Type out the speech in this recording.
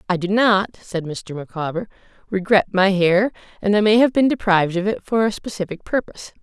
"I do not," said Mr. Micawber, "regret my hair, and I may have been deprived of it for a specific purpose.